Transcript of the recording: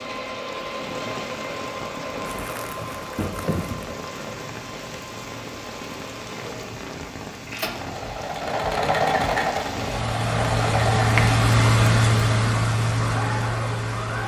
(no speech)